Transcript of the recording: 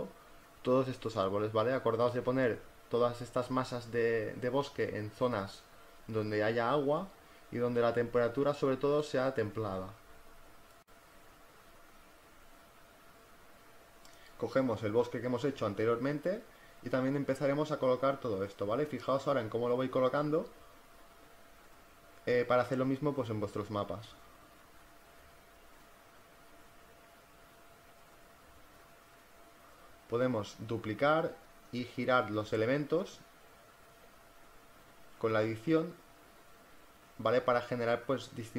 todos estos árboles, ¿vale? Acordaos de poner todas estas masas de bosque en zonas donde haya agua y donde la temperatura sobre todo sea templada. Cogemos el bosque que hemos hecho anteriormente y también empezaremos a colocar todo esto, ¿vale? Fijaos ahora en cómo lo voy colocando para hacer lo mismo pues en vuestros mapas. Podemos duplicar y girar los elementos con la edición, ¿vale? Para generar pues distintos